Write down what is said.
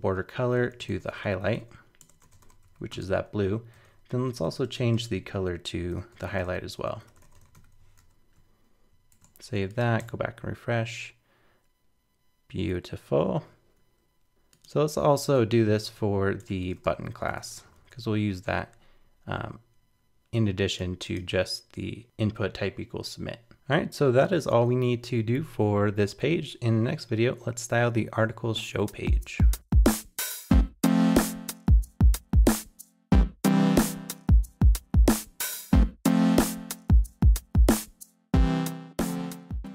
border color to the highlight, which is that blue. Then let's also change the color to the highlight as well. Save that, go back and refresh. Beautiful. So let's also do this for the button class, because we'll use that in addition to just the input type equals submit. All right, so that is all we need to do for this page. In the next video, let's style the articles show page.